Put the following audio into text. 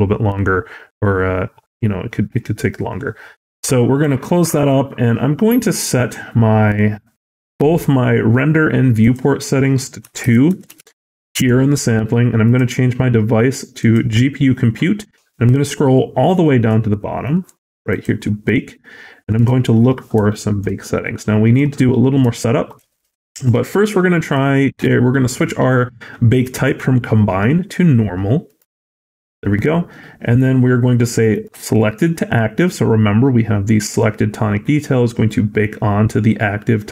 little bit longer, or it could take longer. So we're going to close that up, and I'm going to set both my render and viewport settings to 2 here in the sampling, and I'm going to change my device to GPU compute. I'm going to scroll all the way down to the bottom, right here to bake, and I'm going to look for some bake settings. Now we need to do a little more setup, but first we're going to switch our bake type from combined to normal. There we go. And then we're going to say selected to active. So remember, we have the selected tonic detail is going to bake onto the active